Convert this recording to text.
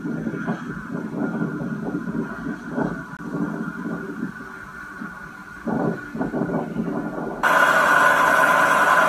(no speech)